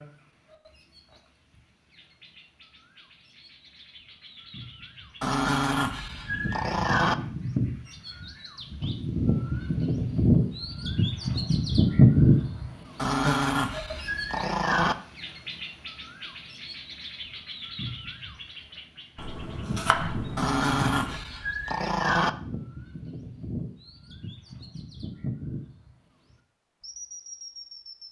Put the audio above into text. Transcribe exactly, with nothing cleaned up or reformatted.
(no speech)